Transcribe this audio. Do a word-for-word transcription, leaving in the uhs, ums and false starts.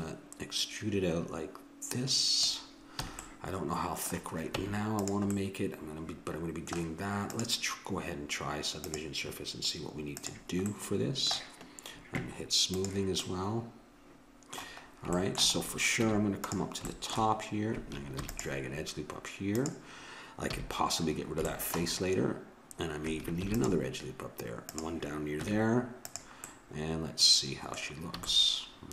extrude it out like this. I don't know how thick right now I want to make it. I'm gonna be, but I'm gonna be doing that. Let's tr go ahead and try subdivision surface and see what we need to do for this. I'm gonna hit smoothing as well. All right, so for sure I'm gonna come up to the top here, and I'm gonna drag an edge loop up here. I could possibly get rid of that face later, and I may even need another edge loop up there. One down near there, and let's see how she looks.